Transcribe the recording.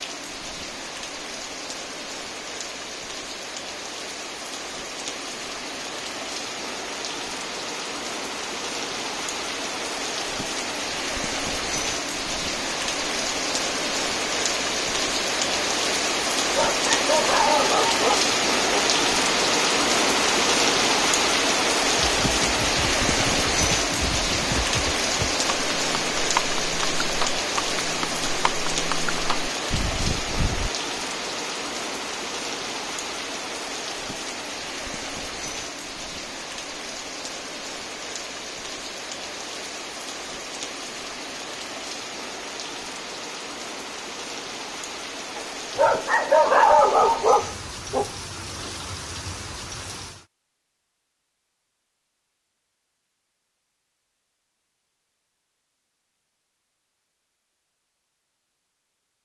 (no speech)